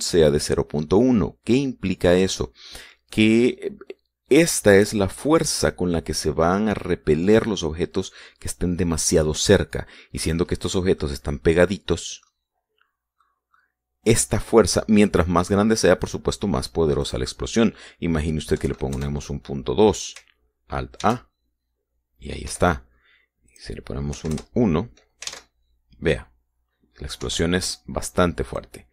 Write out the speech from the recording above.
sea de 0.1. ¿Qué implica eso? Que esta es la fuerza con la que se van a repeler los objetos que estén demasiado cerca. Y siendo que estos objetos están pegaditos, esta fuerza, mientras más grande sea, por supuesto, más poderosa la explosión. Imagine usted que le ponemos un punto 2, Alt A, y ahí está. Si le ponemos un 1, vea, la explosión es bastante fuerte.